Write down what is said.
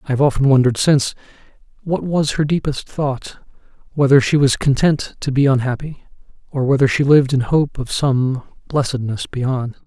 I've often wondered since, what was her deepest thought, whether she was content to be unhappy, or whether she lived in hope of some blessedness beyond.